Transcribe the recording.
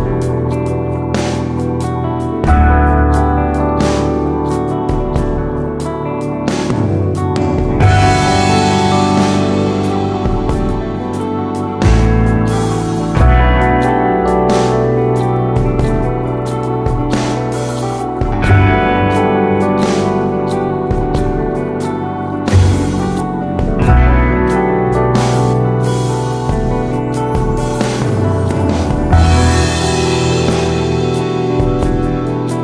(no speech)